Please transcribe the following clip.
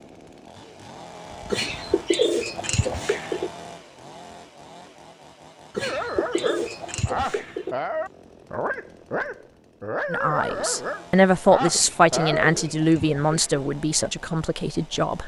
Eyes. I never thought this fighting an antediluvian monster would be such a complicated job.